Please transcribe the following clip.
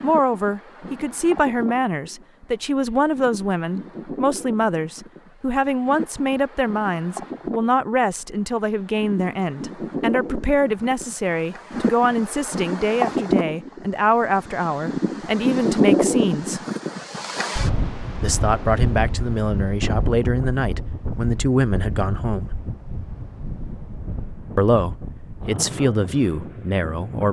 Moreover, he could see by her manners that she was one of those women, mostly mothers, who having once made up their minds, will not rest until they have gained their end, and are prepared, if necessary, to go on insisting day after day, and hour after hour, and even to make scenes. This thought brought him back to the millinery shop later in the night, when the two women had gone home. Below, its field of view, narrow or